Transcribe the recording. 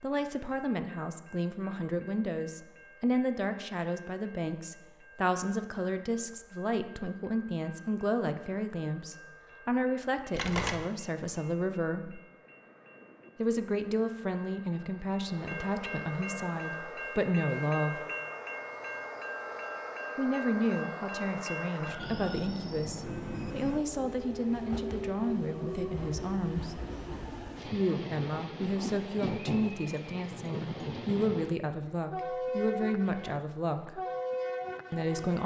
The lights of Parliament House gleam from 100 windows, and in the dark shadows by the banks, thousands of colored discs of light twinkle and dance and glow like fairy lamps, and are reflected in the silver surface of the river. There was a great deal of friendly and of compassionate attachment on his side, but no love. We never knew how Terence arranged about the incubus. We only saw that he did not enter the drawing-room with it in his arms. You, Emma, who have so few opportunities of dancing, you were really out of luck. You were very much out of luck. That is going